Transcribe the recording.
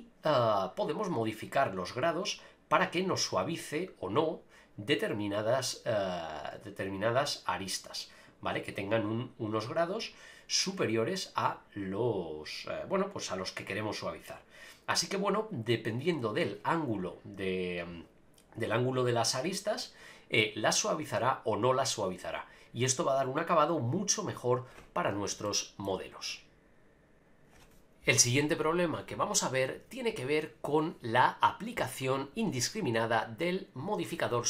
podemos modificar los grados para que nos suavice o no determinadas aristas, ¿vale? Que tengan unos grados superiores a los, a los que queremos suavizar. Así que, bueno, dependiendo del ángulo de las aristas, las suavizará o no las suavizará. Y esto va a dar un acabado mucho mejor para nuestros modelos. El siguiente problema que vamos a ver tiene que ver con la aplicación indiscriminada del modificador